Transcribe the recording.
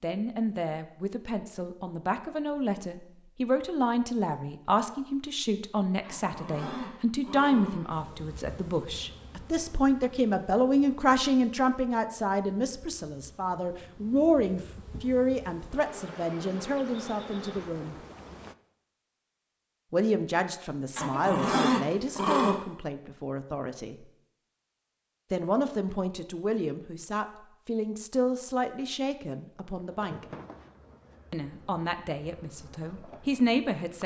Then and there, with a pencil, on the back of an old letter, he wrote a line to Larry, asking him to shoot on next Saturday, and to dine with him afterwards at the Bush. At this point there came a bellowing and crashing and tramping outside, and Miss Priscilla's father, roaring fury and threats of vengeance, hurled himself into the room. William judged from the smile that he had made his formal complaint before authority. Then one of them pointed to William, who sat, feeling still slightly shaken, upon the bank. On that day at Mistletoe, his neighbour had said